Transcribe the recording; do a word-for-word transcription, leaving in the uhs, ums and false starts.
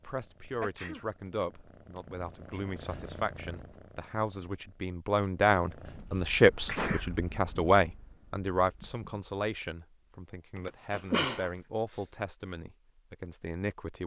oppressed Puritans reckoned up, not without a gloomy satisfaction, the houses which had been blown down, and the ships which had been cast away, and derived some consolation from thinking that Heaven was bearing awful testimony against the iniquity